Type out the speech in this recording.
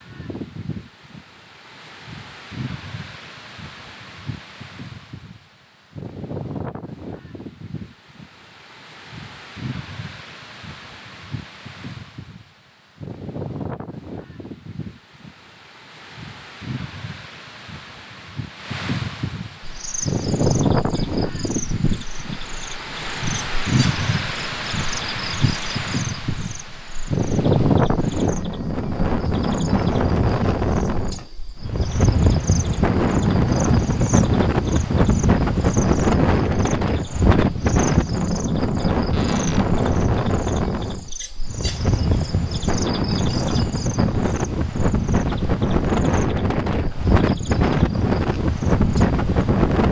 (no speech)